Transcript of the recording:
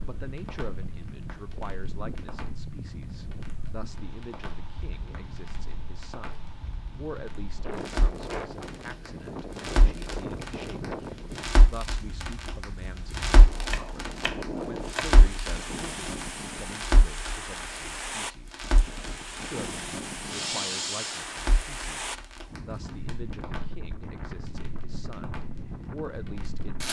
But the nature of an image requires likeness in species. Thus the image of the king exists in his son, or at least in some specific accident in shape. Thus we speak of a man's father, when Hilary says that into which is of the same species. Surely requires likeness in species. Thus the image of the king exists in his son, or at least in